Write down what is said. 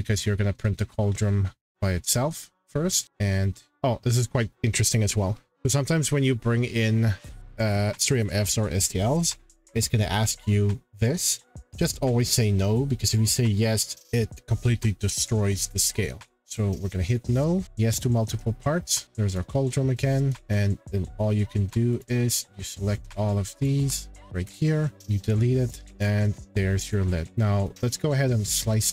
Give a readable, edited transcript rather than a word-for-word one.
because you're going to print the cauldron by itself first. And oh, this is quite interesting as well. So sometimes when you bring in StreamFs or STLs, it's going to ask you this. Just always say no, because if you say yes, it completely destroys the scale. So we're going to hit no, yes to multiple parts. There's our cauldron again. And then all you can do is you select all of these right here, you delete it, and there's your lid. Now let's go ahead and slice